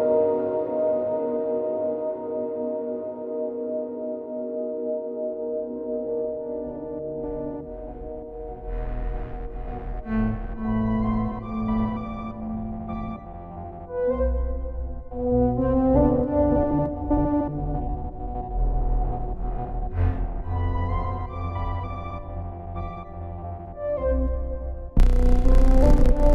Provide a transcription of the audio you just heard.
(no speech)